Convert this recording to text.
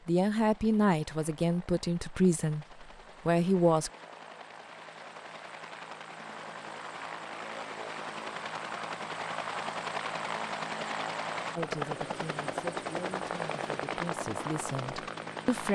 the unhappy knight was again put into prison, where he was the king in such glowing terms that the princess listened.